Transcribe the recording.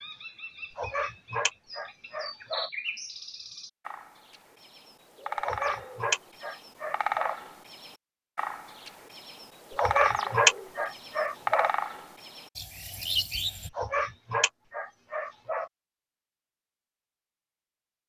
(no speech)